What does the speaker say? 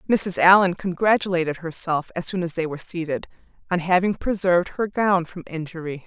Mrs. Allen congratulated herself, as soon as they were seated, on having preserved her gown from injury.